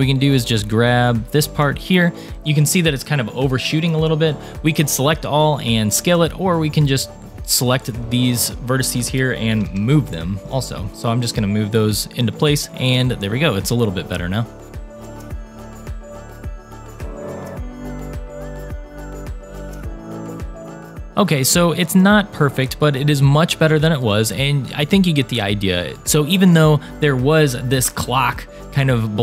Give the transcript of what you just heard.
we can do is just grab this part here. You can see that it's kind of overshooting a little bit. We could select all and scale it, or we can just select these vertices here and move them also. So I'm just gonna move those into place, and there we go. It's a little bit better now. Okay, so it's not perfect, but it is much better than it was, and I think you get the idea. So even though there was this clock kind of